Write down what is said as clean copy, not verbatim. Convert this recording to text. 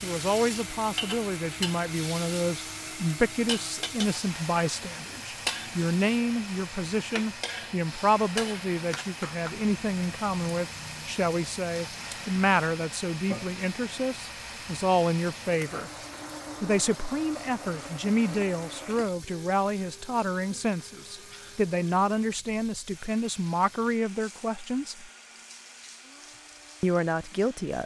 There was always a possibility that you might be one of those ubiquitous innocent bystanders. Your name, your position, the improbability that you could have anything in common with, shall we say, the matter that so deeply interests us, was all in your favor. With a supreme effort, Jimmie Dale strove to rally his tottering senses. Did they not understand the stupendous mockery of their questions? You are not guilty of.